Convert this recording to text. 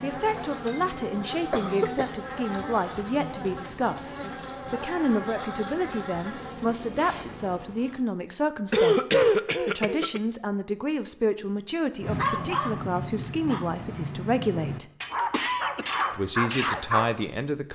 The effect of the latter in shaping the accepted scheme of life is yet to be discussed. The canon of reputability, then, must adapt itself to the economic circumstances, the traditions and the degree of spiritual maturity of a particular class whose scheme of life it is to regulate. It was easy to tie the end of the